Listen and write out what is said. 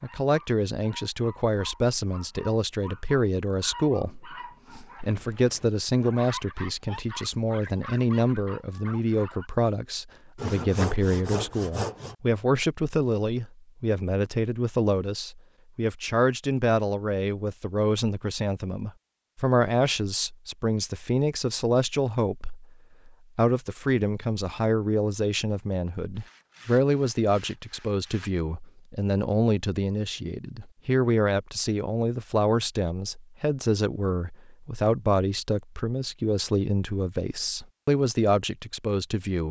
A collector is anxious to acquire specimens to illustrate a period or a school, and forgets that a single masterpiece can teach us more than any number of the mediocre products of a given period or school. We have worshipped with the lily, we have meditated with the lotus, we have charged in battle array with the rose and the chrysanthemum. From our ashes springs the phoenix of celestial hope. Out of the freedom comes a higher realization of manhood. Rarely was the object exposed to view, and then only to the initiated. Here we are apt to see only the flower stems, heads as it were, without body stuck promiscuously into a vase. Rarely was the object exposed to view,